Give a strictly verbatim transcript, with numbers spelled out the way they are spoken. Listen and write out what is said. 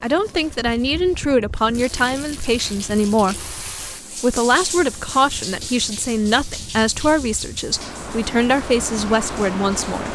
I don't think that I need intrude upon your time and patience anymore. With a last word of caution that he should say nothing as to our researches, we turned our faces westward once more.